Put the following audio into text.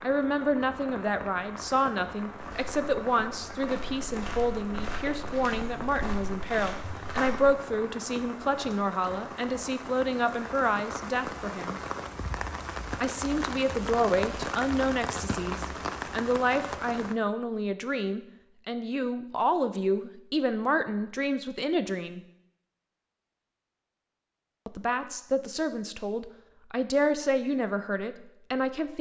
I remember nothing of that ride, saw nothing, except that once, through the peace enfolding me, pierced warning that Martin was in peril, and I broke through to see him clutching Norhala, and to see floating up in her eyes death for him. I seemed to be at the doorway to unknown ecstasies, and the life I had known only a dream, and you, all of you, even Martin, dreams within a dream. The bats that the servants told, I dare say you never heard it, and I kept